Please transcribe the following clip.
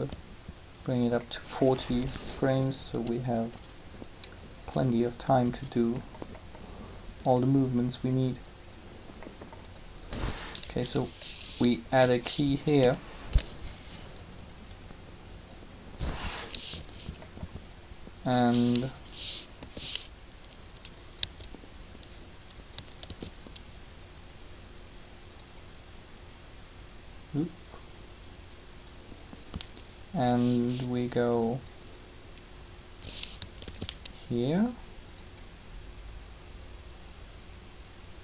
bring it up to 40 frames, so we have plenty of time to do all the movements we need. Okay, so we add a key here. And we go here